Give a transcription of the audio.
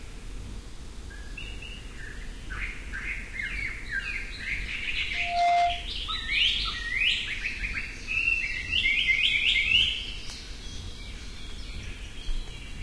(no speech)